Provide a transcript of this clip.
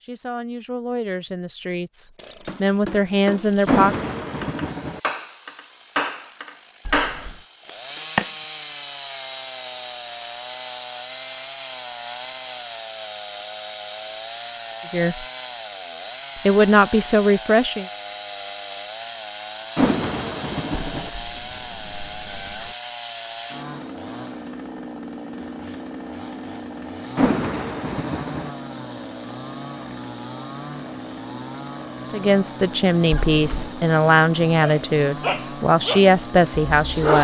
She saw unusual loiterers in the streets, men with their hands in their pockets. It would not be so refreshing. Against the chimney piece in a lounging attitude, while she asked Bessie how she was.